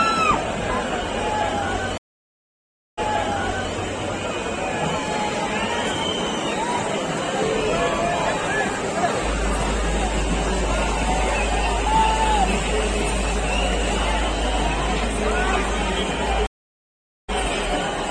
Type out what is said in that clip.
(no speech)